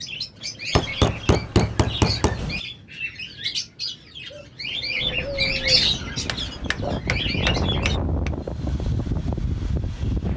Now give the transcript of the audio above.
(no speech)